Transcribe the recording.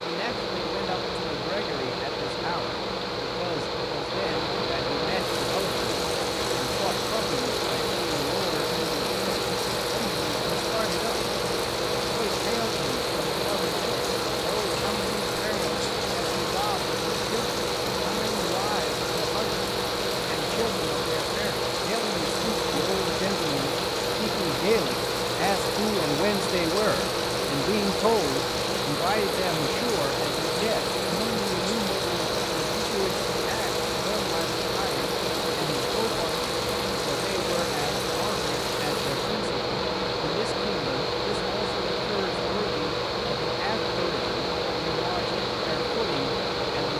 He naturally went up to Gregory at this hour, because it was then that he met Moses and fought company by whom the Lord started up. So he hailed him from the other shore. Oh, how many sparrows has he robbed of his children? How many wives of the husbands and children of their parents? Hailing the street, the old gentleman speaking gaily, asked who and whence they were, and being told, invited them ashore as his guests, among the innumerable ridiculous acts done by the tyrant and his cohorts, for they were as barbarous as their principal. In this kingdom, this also occurs worthy of an aphorism, enlarging their footing and